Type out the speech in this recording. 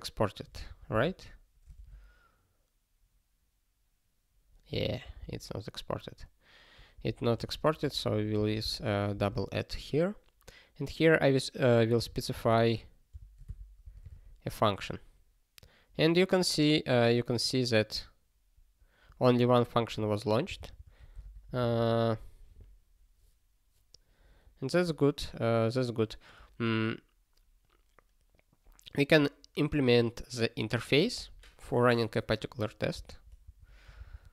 exported, right? Yeah, it's not exported. It's not exported, so we will use double add here. And here I will specify a function. And you can see that only one function was launched. And that's good. We can implement the interface for running a particular test.